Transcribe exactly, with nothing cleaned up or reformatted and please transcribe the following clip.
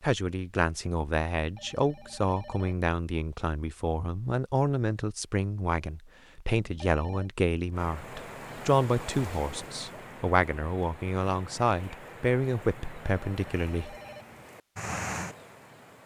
Casually glancing over the hedge, Oak saw coming down the incline before him an ornamental spring wagon, painted yellow and gaily marked, drawn by two horses, a wagoner walking alongside, bearing a whip perpendicularly.